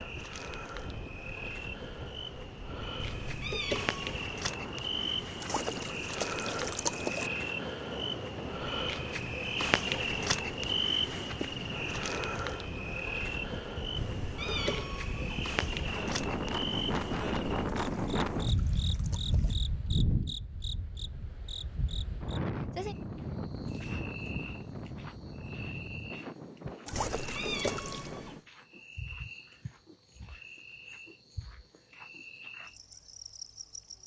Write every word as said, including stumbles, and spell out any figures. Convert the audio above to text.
(no speech)